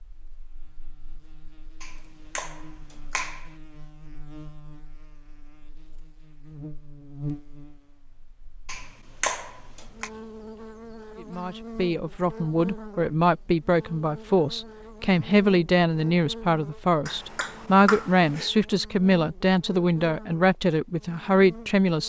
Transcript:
It might be of rotten wood, or it might be broken by force, came heavily down in the nearest part of the forest. Margaret ran, swift as Camilla, down to the window and rapped at it with a hurried, tremulous